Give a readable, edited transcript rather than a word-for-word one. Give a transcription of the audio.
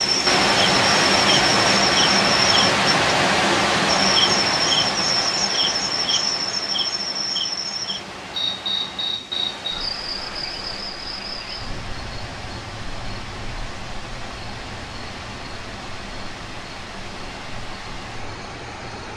(no speech)